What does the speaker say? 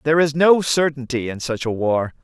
There is no certainty in such a war.